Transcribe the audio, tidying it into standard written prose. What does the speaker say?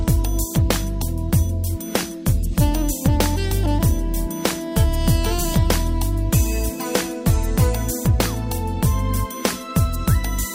(no speech)